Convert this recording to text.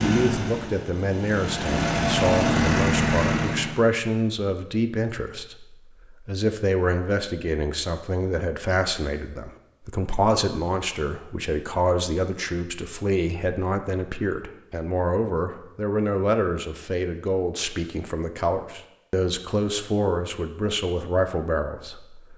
Youth looked at the Mannerist and saw, for the most part, expressions of deep interest, as if they were investigating something that had fascinated them. The composite monster which had caused the other troops to flee had not then appeared, and moreover, there were no letters of faded gold speaking from the colors. Those close fours would bristle with rifle barrels,